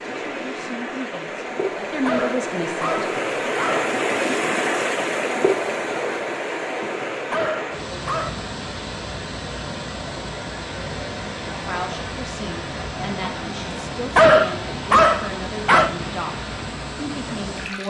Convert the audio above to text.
Their number was innocent. The trial should proceed, and that he should still stay for another year in the dock. He became more